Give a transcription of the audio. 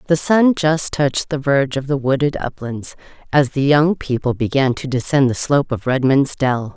The sun just touched the verge of the wooded uplands as the young people began to descend the slope of Redmond's Dell.